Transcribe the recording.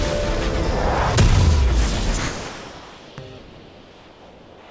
(no speech)